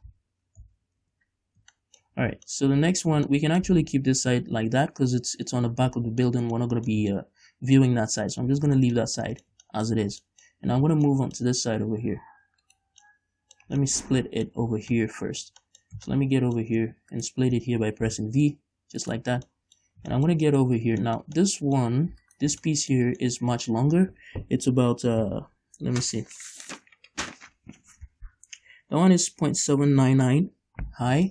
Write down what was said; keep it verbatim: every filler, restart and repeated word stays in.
All right, so the next one, we can actually keep this side like that because it's it's on the back of the building. We're not going to be uh, viewing that side, so I'm just going to leave that side as it is, and I'm going to move on to this side over here. Let me split it over here first. So let me get over here and split it here by pressing V, just like that. And I'm going to get over here. Now this one, this piece here is much longer. It's about uh let me see, that one is zero point seven nine nine high